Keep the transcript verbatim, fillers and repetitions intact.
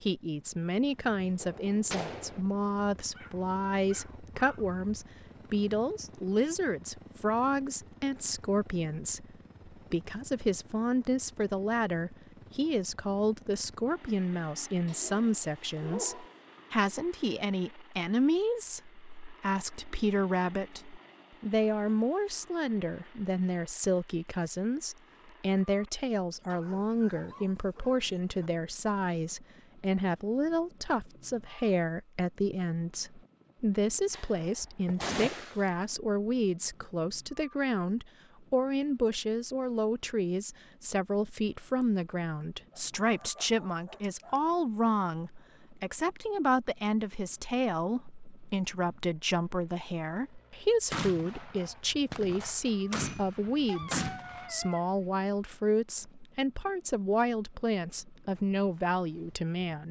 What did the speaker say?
He eats many kinds of insects, moths, flies, cutworms, beetles, lizards, frogs, and scorpions. Because of his fondness for the latter, he is called the scorpion mouse in some sections. "Hasn't he any enemies?" asked Peter Rabbit. "They are more slender than their silky cousins, and their tails are longer in proportion to their size and have little tufts of hair at the ends. This is placed in thick grass or weeds close to the ground, or in bushes or low trees several feet from the ground." "Striped Chipmunk is all wrong, excepting about the end of his tail," interrupted Jumper the Hare. "His food is chiefly seeds of weeds, small wild fruits, and parts of wild plants of no value to man."